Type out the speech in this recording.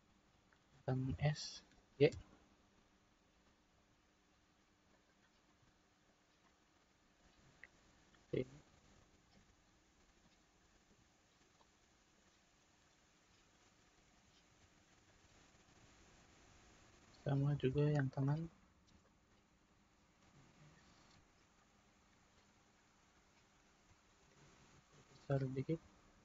es y t sama juga yang kanan besar dikit